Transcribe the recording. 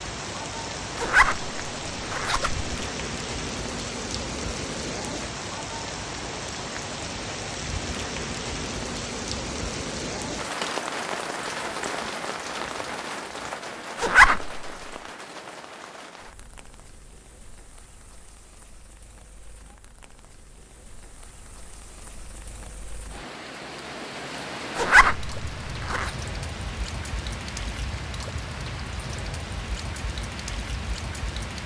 (no speech)